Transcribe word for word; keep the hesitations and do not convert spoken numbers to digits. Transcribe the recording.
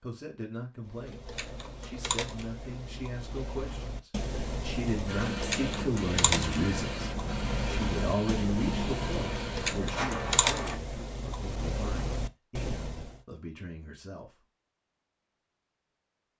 Cosette did not complain. She said nothing, she asked no questions. She did not seek to learn his reasons. She had already reached the point where she was afraid of being defied and of betraying herself.